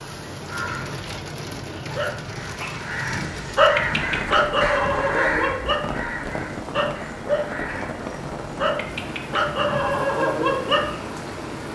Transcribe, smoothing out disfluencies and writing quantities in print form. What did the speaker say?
(no speech)